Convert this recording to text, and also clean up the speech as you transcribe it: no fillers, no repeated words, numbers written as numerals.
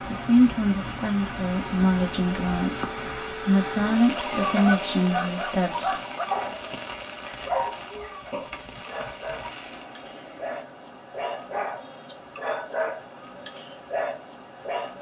He seemed to understand her acknowledging glance, and the silent recognition that